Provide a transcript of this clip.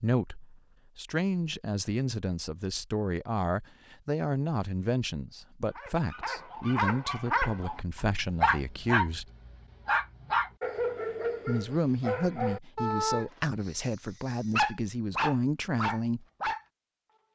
Note: strange as the incidents of this story are, they are not inventions, but facts, even to the public confession of the accused. In his room he hugged me. He was so out of his head for gladness because he was going traveling.